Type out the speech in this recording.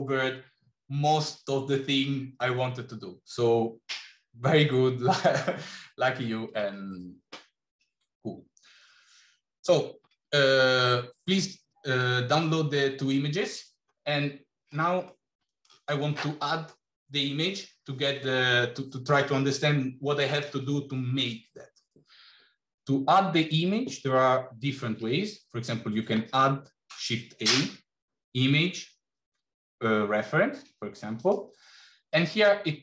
most of the thing I wanted to do. So very good, lucky you, and cool. So please download the 2 images. And now I want to add the image to get to try to understand what I have to do to make that. To add the image, there are different ways. For example, you can add Shift-A, image, reference, for example. And here it